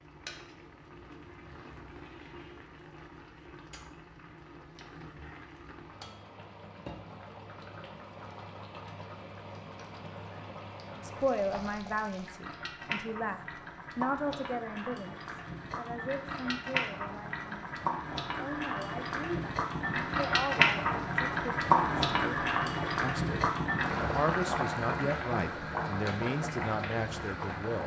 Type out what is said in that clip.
Spoil of my valiancy!" And he laughed, not altogether in bitterness, but as if some joy were rising up. "Oh no, I agree, master, for all that I have such good cause to hate them." Master, the harvest was not yet ripe, and their means did not match their good will.